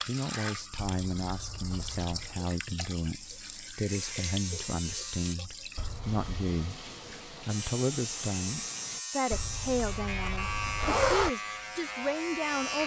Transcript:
Do not waste time in asking yourself how he can do it. That is for him to understand, not you. Until it is done. That exhale, Diana. The tears just rain down over